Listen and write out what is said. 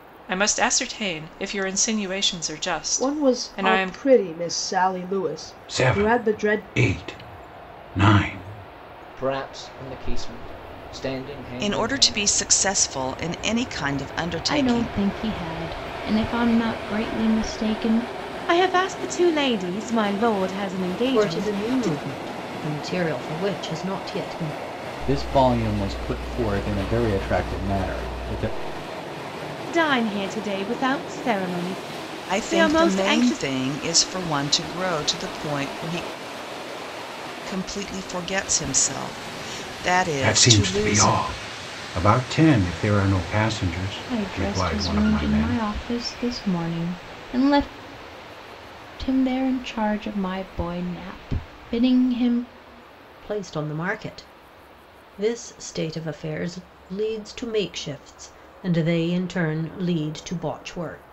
I must ascertain if your insinuations are just. One was pretty Miss Sally Lewis, 7, who had the 8, 9. Perhaps in the casement, standing hand in order to be successful in any kind of undertaking. I don't think he had, and if I'm not greatly mistaken, I have asked the 2 ladies my lord has an engagement. For the new movement, the material for which has not yet been. This volume was put forth in a very attractive manner. Dine here today without ceremony. I think the main thing is for one to grow to the point where he completely forgets himself. That seems to be all. About 10 if there are no passengers, replied one of my men. I addressed his wound in my office this morning and left him there in charge of my boy Nap, bidding him placed on the market. This state of affairs leads to makeshifts, and they in turn lead to botch work.